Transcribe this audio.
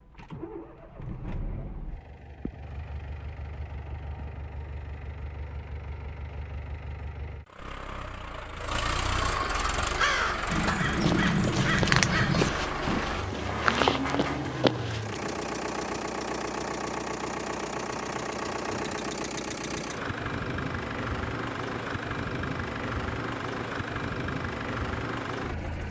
(no speech)